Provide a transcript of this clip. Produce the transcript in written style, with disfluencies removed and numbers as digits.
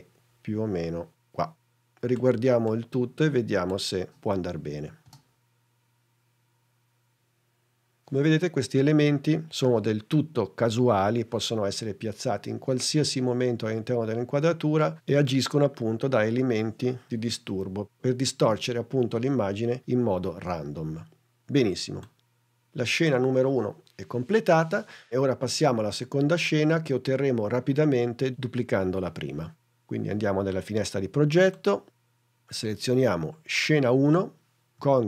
più o meno qua. Riguardiamo il tutto e vediamo se può andare bene. Come vedete, questi elementi sono del tutto casuali, possono essere piazzati in qualsiasi momento all'interno dell'inquadratura e agiscono appunto da elementi di disturbo per distorcere appunto l'immagine in modo random. Benissimo. La scena numero 1 è completata e ora passiamo alla seconda scena che otterremo rapidamente duplicando la prima. Quindi andiamo nella finestra di progetto, selezioniamo scena 1 con